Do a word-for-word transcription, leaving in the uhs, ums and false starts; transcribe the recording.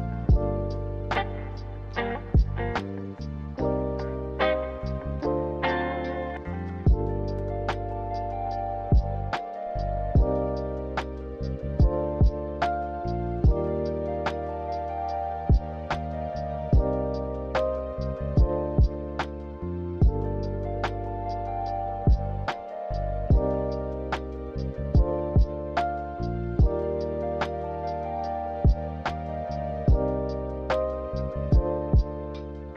(no speech)